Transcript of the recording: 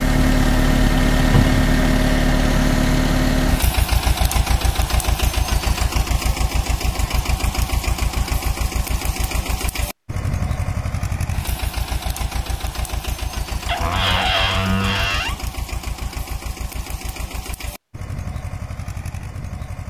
(no speech)